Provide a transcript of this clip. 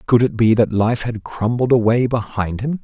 Could it be that life had crumbled away behind him?